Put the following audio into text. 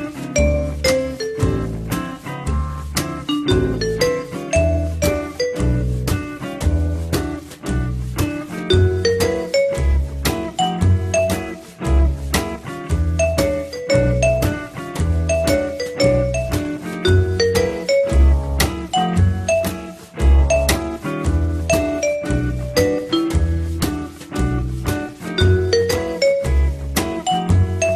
(no speech)